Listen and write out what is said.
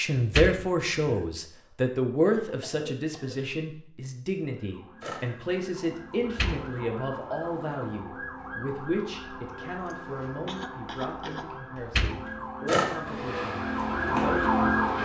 Therefore shows that the worth of such a disposition is dignity, and places it infinitely above all value, with which it cannot for a moment be brought into comparison or competition to those